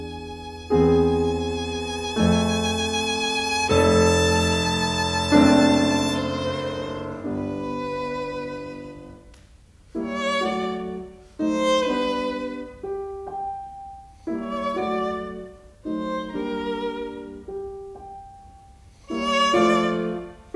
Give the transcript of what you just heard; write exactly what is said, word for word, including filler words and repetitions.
(no speech)